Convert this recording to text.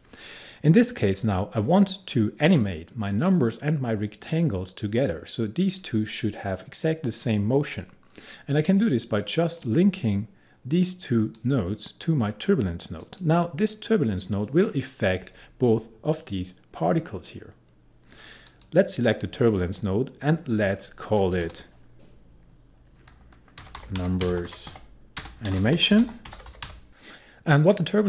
In this case now, I want to animate my numbers and my rectangles together. So these two should have exactly the same motion. And I can do this by just linking these two nodes to my turbulence node. Now this turbulence node will affect both of these particles here. Let's select the turbulence node and let's call it numbers animation. And what the turbulence